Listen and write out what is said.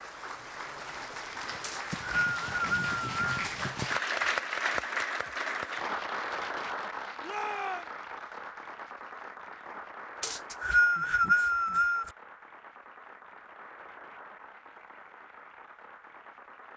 (no speech)